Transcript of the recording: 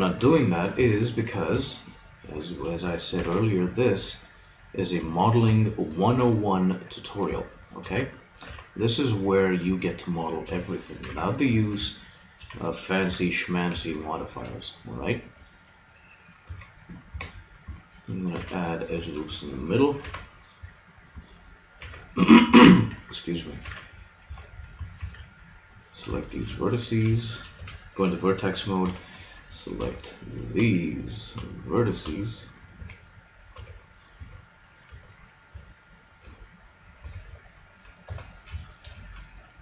Not doing that is because, as I said earlier, this is a Modeling 101 tutorial, okay? This is where you get to model everything without the use of fancy schmancy modifiers, alright? I'm going to add edge loops in the middle. Excuse me. Select these vertices, go into vertex mode, select these vertices,